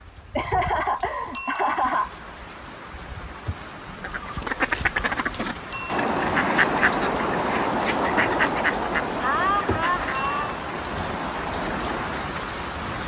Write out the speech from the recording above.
(no speech)